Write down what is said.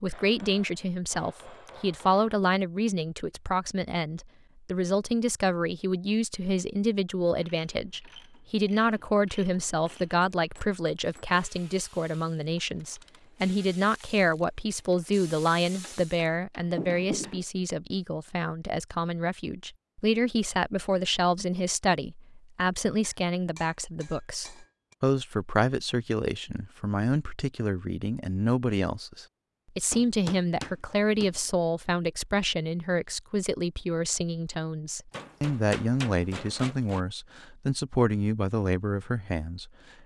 With great danger to himself, he had followed a line of reasoning to its proximate end. The resulting discovery he would use to his individual advantage. He did not accord to himself the godlike privilege of casting discord among the nations, and he did not care what peaceful zoo the lion, the bear, and the various species of eagle found as common refuge. Later he sat before the shelves in his study, absently scanning the backs of the books. Posed for private circulation, for my own particular reading and nobody else's. It seemed to him that her clarity of soul found expression in her exquisitely pure singing tones. That young lady to something worse than supporting you by the labor of her hands,